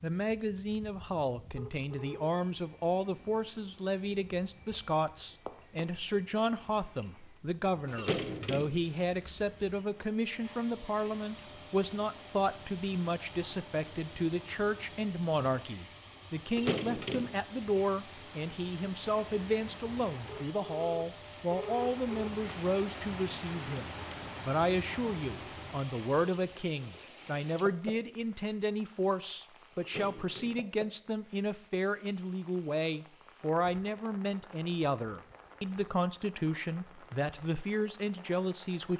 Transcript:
The magazine of Hull contained the arms of all the forces levied against the Scots; and Sir John Hotham, the governor, though he had accepted of a commission from the parliament, was not thought to be much disaffected to the church and monarchy. The king left them at the door, and he himself advanced alone through the hall, while all the members rose to receive him. But I assure you, on the word of a king, I never did intend any force, but shall proceed against them in a fair and legal way, for I never meant any other. The constitution, that the fears and jealousies which